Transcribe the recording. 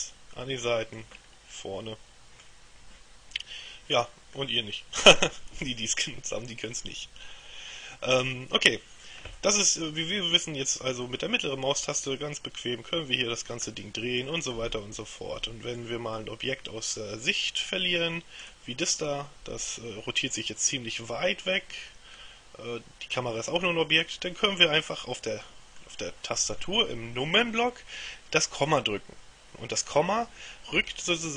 an die Seiten, vorne. Ja, und ihr nicht. Die es genutzt haben, die können es nicht. Okay. Das ist, wie wir wissen, jetzt also mit der mittleren Maustaste ganz bequem können wir hier das ganze Ding drehen und so weiter und so fort. Und wenn wir mal ein Objekt aus Sicht verlieren, wie das da, das rotiert sich jetzt ziemlich weit weg, die Kamera ist auch nur ein Objekt, dann können wir einfach auf der Tastatur im Nummernblock das Komma drücken. Und das Komma rückt sozusagen